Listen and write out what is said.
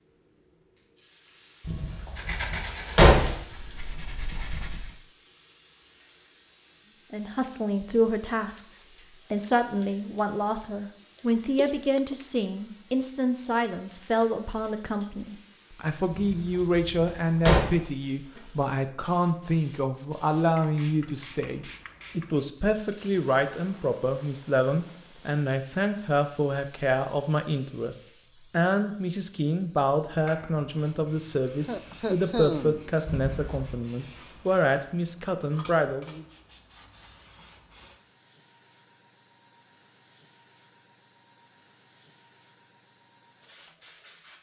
and hustling through her tasks, and suddenly one lost her. When Thea began to sing, instant silence fell upon the company. I forgive you, Rachel, and I pity you, but I can't think of allowing you to stay. It was perfectly right and proper, Miss Leaven, and I thank her for her care of my interests. And Mrs. King bowed her acknowledgment of the service with a perfect castanet accompaniment, whereat Miss Cotton bridled.